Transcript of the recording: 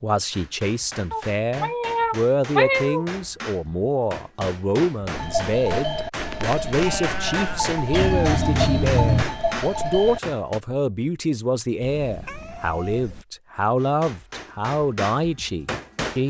Was she chaste and fair? Worthier kings, or more a Roman's bed? What race of chiefs and heroes did she bear? What daughter of her beauties was the heir? How lived, how loved, how died she?